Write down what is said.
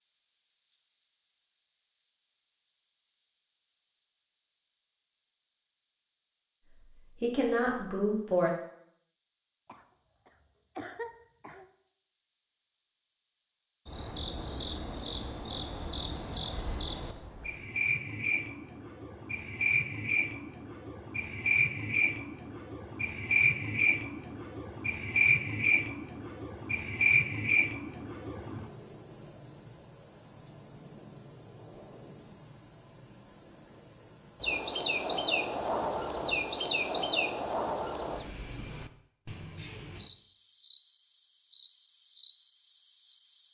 He cannot boom forth.